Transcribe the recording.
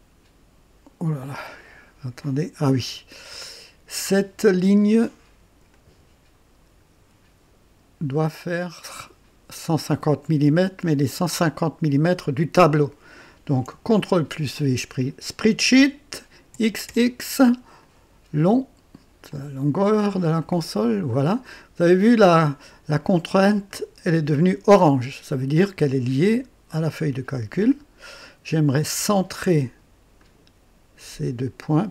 Oh là là, attendez, ah oui, cette ligne doit faire 150 mm, mais les 150 mm du tableau. Donc, CTRL plus V, je prie Spreadsheet, XX, long, la longueur de la console, voilà. Vous avez vu, la contrainte, elle est devenue orange. Ça veut dire qu'elle est liée à la feuille de calcul. J'aimerais centrer ces deux points